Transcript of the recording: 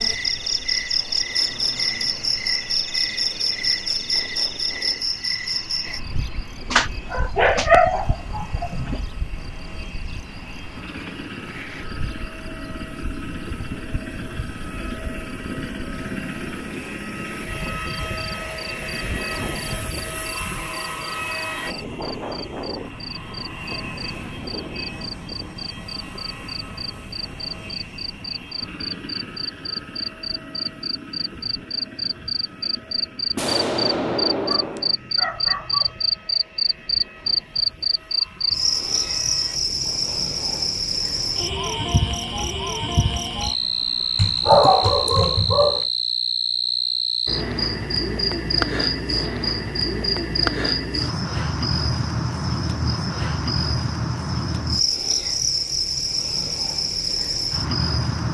(no speech)